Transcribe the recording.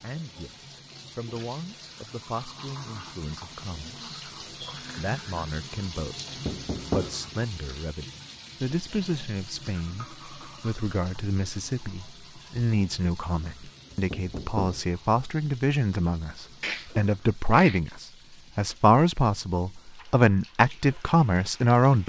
and yet, from the wants of the fostering influence of commerce, that monarch can boast but slender revenue. The disposition of Spain with regard to the Mississippi needs no comment. Indicate the policy of fostering divisions among us, and of depriving us, as far as possible, of an active commerce in our own